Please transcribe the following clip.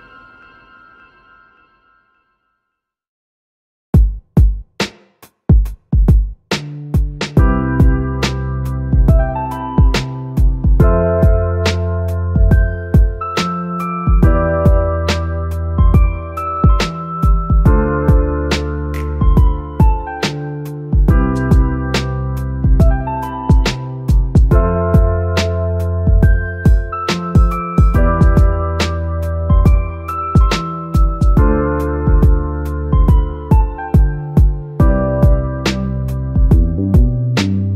(no speech)